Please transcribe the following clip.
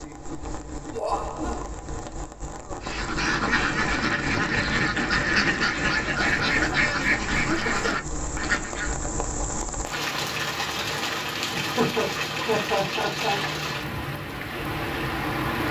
(no speech)